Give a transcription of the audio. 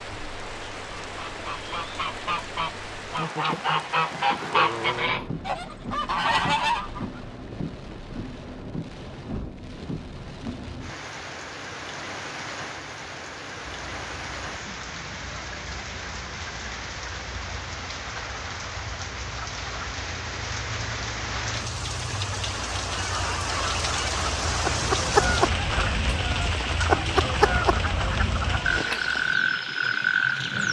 (no speech)